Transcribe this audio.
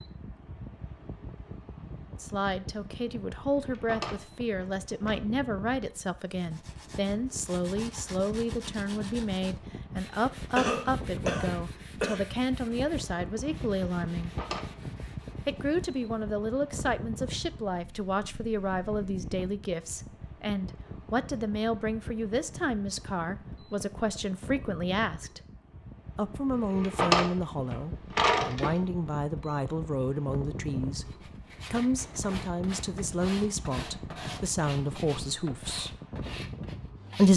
Slide till Katie would hold her breath with fear lest it might never right itself again. Then, slowly, slowly the turn would be made, and up, up, up it would go, till the cant on the other side was equally alarming. It grew to be one of the little excitements of ship life to watch for the arrival of these daily gifts, and "What did the mail bring for you this time, Miss Carr?" was a question frequently asked. Up from among the fern in the hollow, and winding by the bridle road among the trees, comes sometimes to this lonely spot the sound of horses' hoofs,